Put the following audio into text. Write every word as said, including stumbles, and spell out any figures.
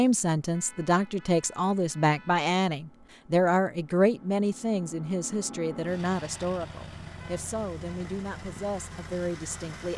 same sentence, the doctor takes all this back by adding, "There are a great many things in his history that are not historical. If so, then we do not possess a very distinctly